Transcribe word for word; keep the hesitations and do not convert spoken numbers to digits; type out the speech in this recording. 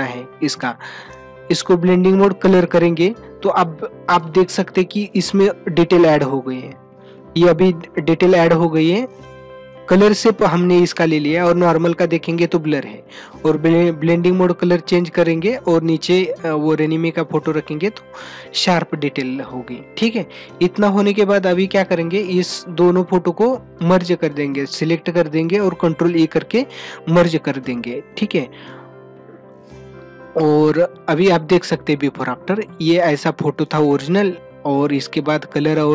है इसका। इसको ब्लेंडिंग मोड कलर करेंगे तो अब आप देख सकते कि इसमें डिटेल ऐड हो गई है, ये अभी डिटेल ऐड हो गई है। कलर से हमने इसका ले लिया और नॉर्मल का देखेंगे तो ब्लर है। और ब्लेंडिंग मोड कलर चेंज करेंगे और नीचे वो रेनिमी का फोटो रखेंगे तो शार्प डिटेल होगी। ठीक है, इतना होने के बाद अभी क्या करेंगे, इस दोनों फोटो को मर्ज कर देंगे, सिलेक्ट कर देंगे और कंट्रोल ए करके मर्ज कर देंगे। ठीक है, और अभी आप देख सकते हैं बिफोर आफ्टर, ये ऐसा फोटो था ओरिजिनल और इसके बाद कलर और